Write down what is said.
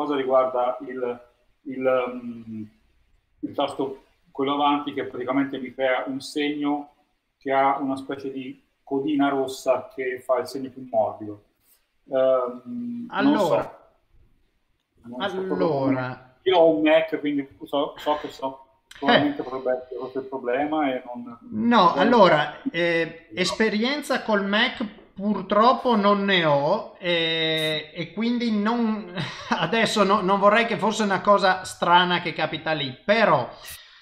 cosa riguarda il tasto quello avanti, che praticamente mi crea un segno che ha una specie di codina rossa che fa il segno più morbido. Allora, io ho un Mac, quindi so che probabilmente potrebbe essere questo il problema e non... No, allora, esperienza col Mac purtroppo non ne ho e quindi adesso non vorrei che fosse una cosa strana che capita lì, però